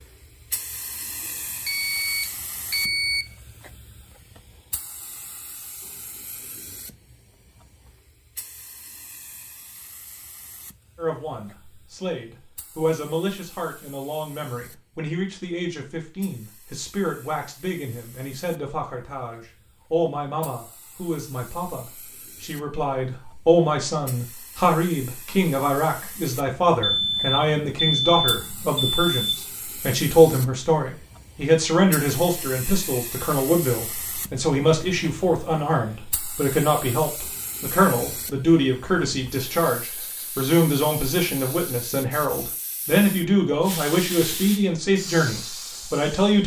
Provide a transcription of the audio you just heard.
Of one, Slade, who has a malicious heart and a long memory. When he reached the age of 15, his spirit waxed big in him, and he said to Fakhrtaj, "O my mama, who is my papa?" She replied, "O my son, Harib, king of Iraq, is thy father, and I am the king's daughter of the Persians." And she told him her story. He had surrendered his holster and pistols to Colonel Woodville, and so he must issue forth unarmed, but it could not be helped. The colonel, the duty of courtesy discharged, resumed his own position of witness and herald. "Then if you do go, I wish you a speedy and safe journey, but I tell you